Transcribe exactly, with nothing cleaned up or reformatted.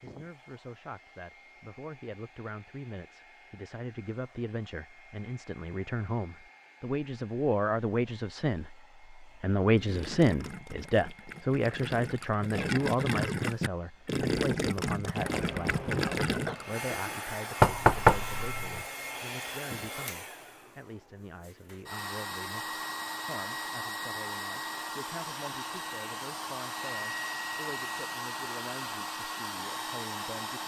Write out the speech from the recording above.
His nerves were so shocked that, before he had looked around three minutes, he decided to give up the adventure and instantly return home. The wages of war are the wages of sin, and the wages of sin is death. So he exercised a charm that drew all the mice from the cellar and placed them upon the hatch of the glass cage, where they occupied the place of the birds of Rachel, and looked very becoming, at least in the eyes of the unworldly mice. Tom added several remarks. The account of Monte Cristo, the very fine fellow, always except in his little arrangements to see Holly and Ben Dickens.